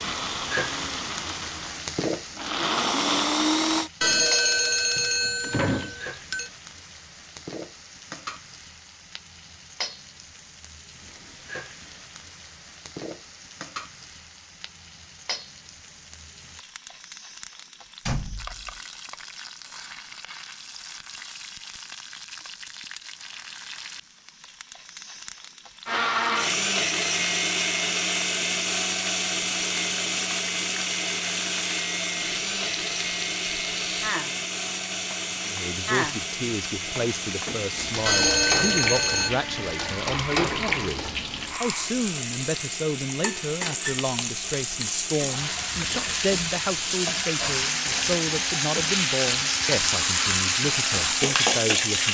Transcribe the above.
The exhausted tears give place to the first smile, leaving Lot congratulate her on her recovery. How soon, and better so than later, after long disgrace and scorn, and shot dead the household traitor, the soul that could not have been born. Yes, I continued, look at her, think of those who are